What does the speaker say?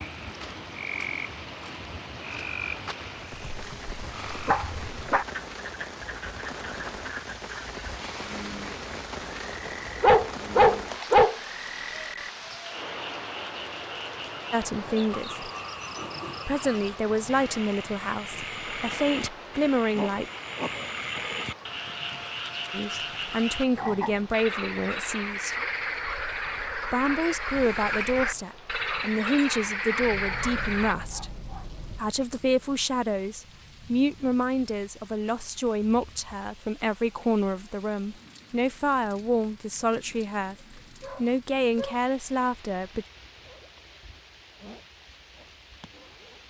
Certain fingers. Presently there was light in the little house, a faint, glimmering light, and twinkled again bravely when it ceased. Brambles grew about the doorstep, and the hinges of the door were deep in rust. Out of the fearful shadows, mute reminders of a lost joy mocked her from every corner of the room. No fire warmed the solitary hearth, no gay and careless laughter